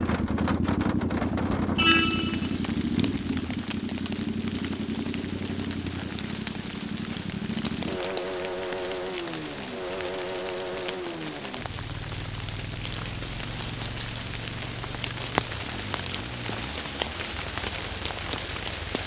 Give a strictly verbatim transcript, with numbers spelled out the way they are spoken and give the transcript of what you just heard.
(no speech)